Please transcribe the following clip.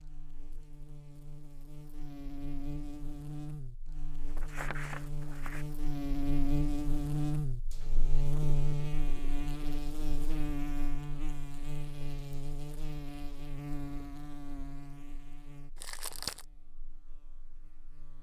(no speech)